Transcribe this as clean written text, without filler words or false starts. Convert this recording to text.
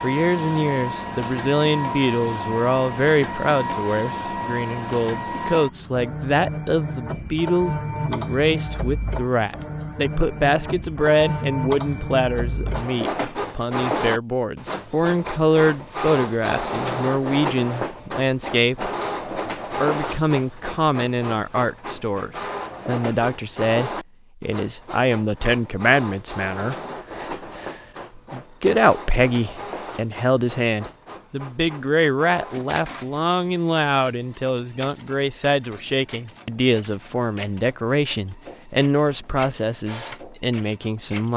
For years and years, the Brazilian Beatles were all very proud to wear green and gold coats like that of the beetle who raced with the rat. They put baskets of bread and wooden platters of meat upon these bare boards. Foreign-colored photographs of Norwegian landscape are becoming common in our art stores. Then the doctor said, in his I am the 10 Commandments manner, "Get out, Peggy," and held his hand. The big gray rat laughed long and loud until his gaunt gray sides were shaking. Ideas of form and decoration, and Norse processes in making some